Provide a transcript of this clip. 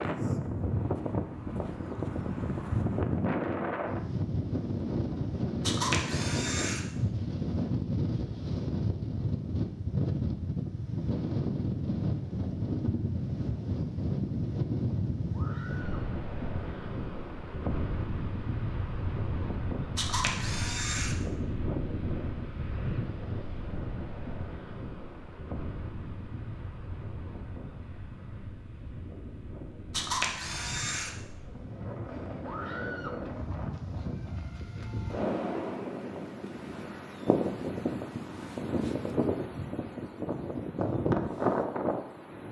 (no speech)